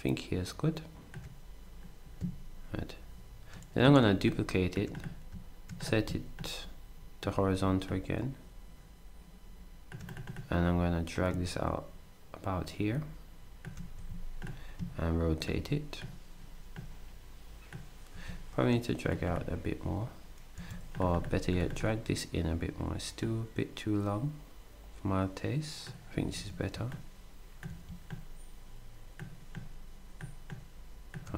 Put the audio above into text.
I think here is good. Right. Then I'm gonna duplicate it, set it to horizontal again, and I'm gonna drag this out about here and rotate it. Probably need to drag out a bit more, or better yet, drag this in a bit more. It's still a bit too long for my taste. I think this is better.